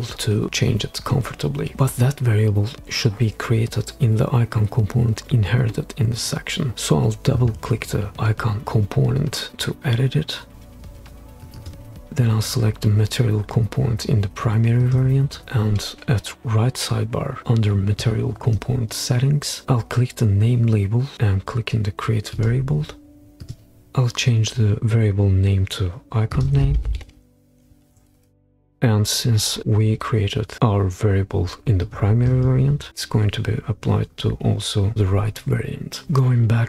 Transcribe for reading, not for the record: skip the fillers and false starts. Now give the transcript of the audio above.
to change it comfortably, but that variable should be created in the icon component inherited in this section. So I'll double click the icon component to edit it. Then I'll select the material component in the primary variant, and at right sidebar under material component settings, I'll click the name label and click in the create variable. I'll change the variable name to icon name. And since we created our variable in the primary variant, it's going to be applied to also the right variant. Going back